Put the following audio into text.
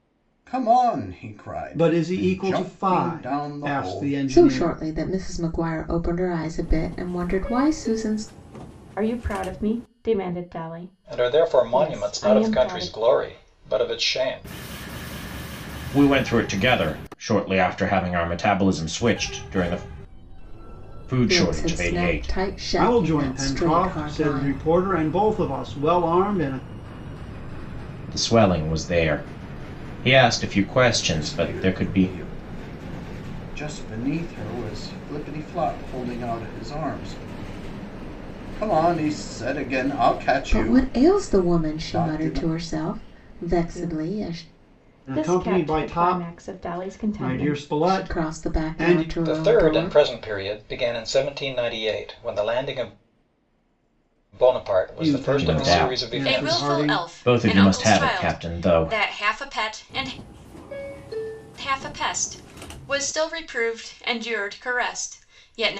"Come on!" he cried. "But is he equal to 5?" asked the engineer. So shortly that Mrs. McGuire opened her eyes a bit and wondered why Susan's... "Are you proud of me?" demanded Dolly. "And are therefore monuments not of the country's glory, but of its shame." "We went through it together, shortly after having our metabolism switched during the food shortage of '88. "I will join Pencroff," said the reporter, "and both of us, well armed and..." The swelling was there. He asked a few questions, but there could be... Just beneath her was Flippity-Flop holding out his arms. "Come on," he said again, "I'll catch you." "But what ails the woman?" she muttered to herself, vexedly, as accompanied by Top, of Dolly's contentment, my dear Spilett, she crossed the back door to her own door. The third and present period began in 1798, when the landing of Bonaparte was the first of a series of events. A willful elf, both of you must have it, Captain, though that half a pet and half a pest was still reproved, endured, caressed, yet